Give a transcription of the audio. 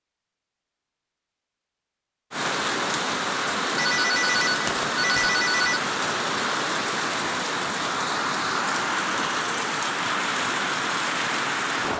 (no speech)